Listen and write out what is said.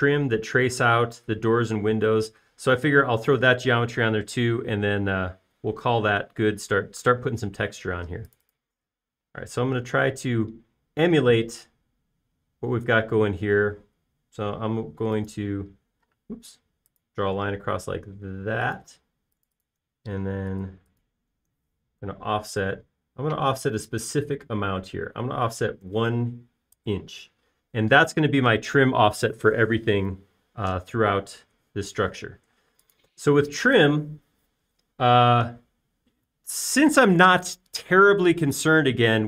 trim that trace out the doors and windows. So I figure I'll throw that geometry on there too, and then we'll call that good. Start putting some texture on here. All right, so I'm going to try to emulate what we've got going here. So I'm going to, draw a line across like that, and then I'm going to offset. I'm going to offset a specific amount here. I'm going to offset 1 inch, and that's going to be my trim offset for everything throughout this structure. So with trim, since I'm not terribly concerned again